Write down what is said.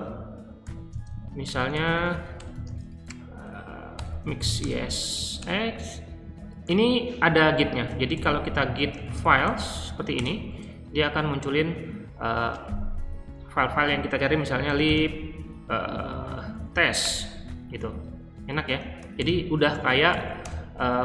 misalnya mix ESX. Ini ada gitnya, jadi kalau kita git files seperti ini, dia akan munculin file-file yang kita cari, misalnya lib test gitu. Enak ya, jadi udah kayak